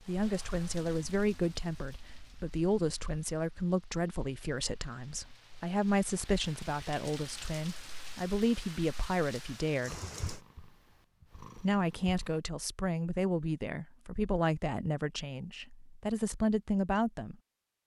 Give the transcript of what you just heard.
The youngest twin sailor is very good-tempered, but the oldest twin sailor can look dreadfully fierce at times. I have my suspicions about that oldest twin. I believe he'd be a pirate if he dared. Now I can't go till spring, but they will be there, for people like that never change. That is the splendid thing about them.